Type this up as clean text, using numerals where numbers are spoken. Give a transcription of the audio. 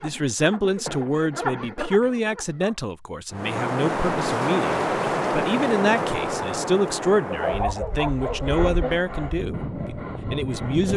This resemblance to words may be purely accidental, of course, and may have no purpose or meaning, but even in that case, it is still extraordinary and is a thing which no other bear can do. And it was music